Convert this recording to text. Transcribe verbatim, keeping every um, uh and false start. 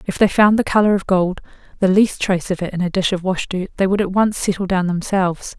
If they found the colour of gold, the least trace of it in a dish of wash-do, they would at once settle down themselves,